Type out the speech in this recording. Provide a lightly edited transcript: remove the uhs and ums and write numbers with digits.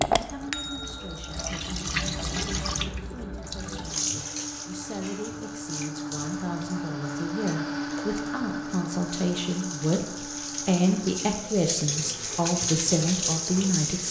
Some demonstrations have been conducted in full association whose salary exceeds $1,000 a year without consultation with and the acquiescence of the Senate of the United